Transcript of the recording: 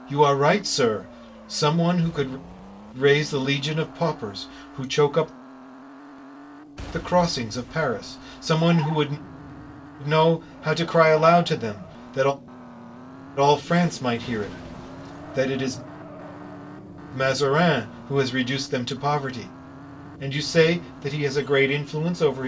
You are right, sir. Someone who could raise the legion of paupers who choke up the crossings of Paris. Someone who would know how to cry aloud to them, that all France might hear it, that it is Mazarin who has reduced them to poverty. And you say that he has a great influence over